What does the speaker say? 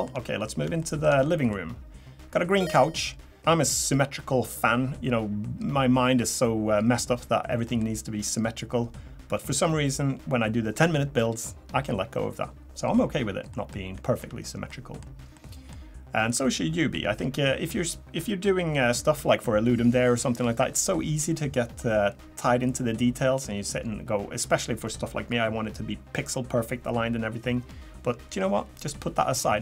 Okay, let's move into the living room. Got a green couch. I'm a symmetrical fan. You know, my mind is so messed up that everything needs to be symmetrical. But for some reason, when I do the 10-minute builds, I can let go of that. So I'm okay with it not being perfectly symmetrical. And so should you be. I think if you're doing stuff like for a Ludum Dare or something like that, it's so easy to get tied into the details, and you sit and go, especially for stuff like me, I want it to be pixel perfect, aligned and everything. But you know what? Just put that aside.